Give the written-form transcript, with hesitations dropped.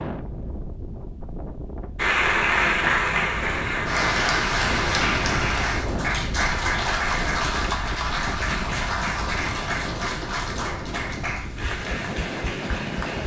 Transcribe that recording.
(no speech)